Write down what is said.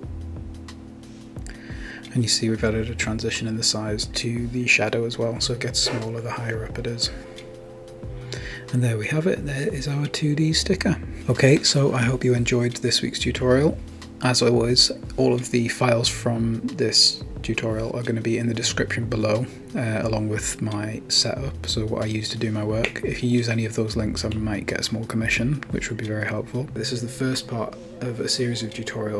And you see we've added a transition in the size to the shadow as well, so it gets smaller the higher up it is. And there we have it, there is our 2D sticker. Okay, so I hope you enjoyed this week's tutorial. As always, all of the files from this tutorial are going to be in the description below, along with my setup, so what I use to do my work. If you use any of those links, I might get a small commission, which would be very helpful. This is the first part of a series of tutorials